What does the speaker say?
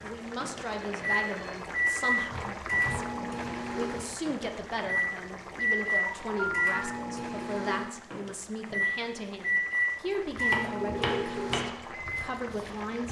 We must drive these vagabonds out somehow. We will soon get the better of them, even if there are 20 rascals, but for that, we must meet them hand to hand. Here began a regular cast, covered with lines